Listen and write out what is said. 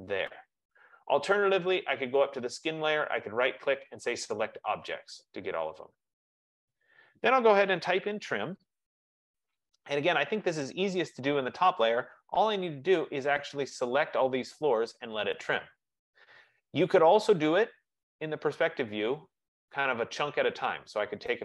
there. Alternatively, I could go up to the skin layer, I could right click and say select objects to get all of them. Then I'll go ahead and type in trim. And again, I think this is easiest to do in the top layer. All I need to do is actually select all these floors and let it trim. You could also do it in the perspective view, kind of a chunk at a time. So I could take